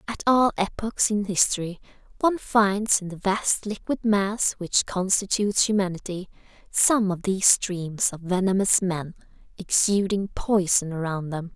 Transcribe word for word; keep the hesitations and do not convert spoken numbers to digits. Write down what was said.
At all epochs in history, one finds in the vast liquid mass which constitutes humanity some of these streams of venomous men, exuding poison around them.